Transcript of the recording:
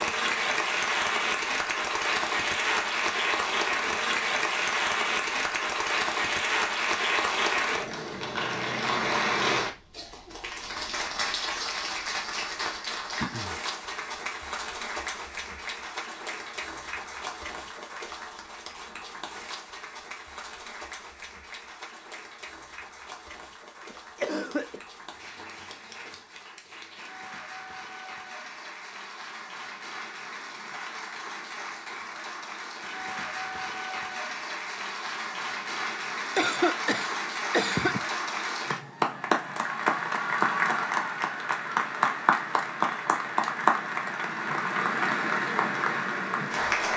(no speech)